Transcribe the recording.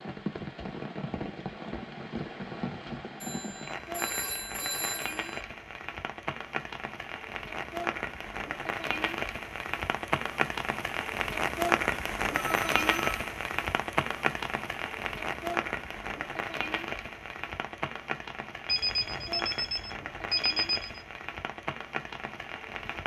(no speech)